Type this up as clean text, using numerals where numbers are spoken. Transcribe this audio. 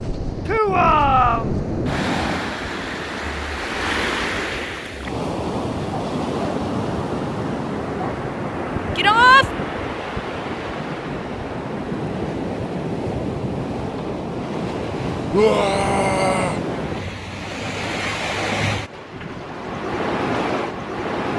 To arms! Get off!